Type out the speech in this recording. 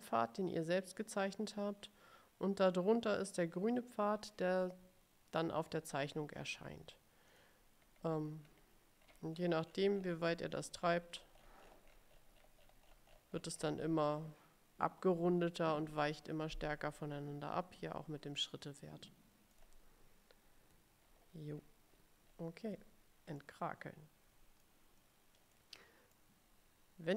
Pfad, den ihr selbst gezeichnet habt. Und darunter ist der grüne Pfad, der dann auf der Zeichnung erscheint. Und je nachdem, wie weit ihr das treibt, wird es dann immer abgerundeter und weicht immer stärker voneinander ab, hier auch mit dem Schrittewert. Jo. Okay, entkrakeln.